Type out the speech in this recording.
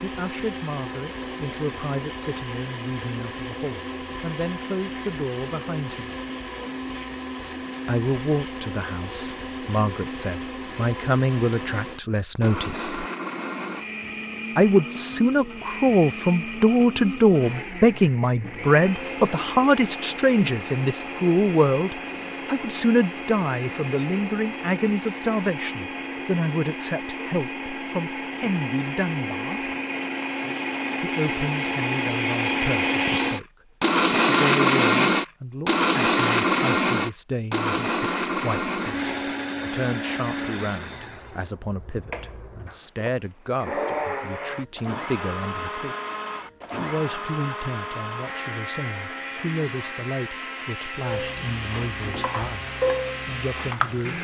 He ushered Margaret into a private sitting-room leading out of the hall, and then closed the door behind him. "I will walk to the house," Margaret said. "My coming will attract less notice." "I would sooner crawl from door to door, begging my bread of the hardest strangers in this cruel world. I would sooner die from the lingering agonies of starvation than I would accept help from Henry Dunbar." He opened Henry Dunbar's purse as he spoke. The girl rose and looked at him with icy disdain in her fixed white face. He turned sharply round, as upon a pivot, and stared aghast at the retreating figure under the porch. She was too intent on what she was saying to notice the light which flashed in the neighbour's eyes, and get them to do